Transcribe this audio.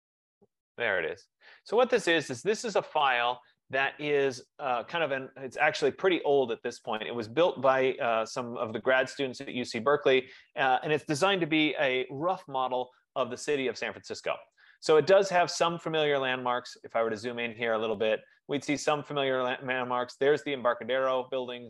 There it is. So what this is this is a file that is it's actually pretty old at this point. It was built by some of the grad students at UC Berkeley, and it's designed to be a rough model of the city of San Francisco. So it does have some familiar landmarks. If I were to zoom in here a little bit, we'd see some familiar landmarks. There's the Embarcadero building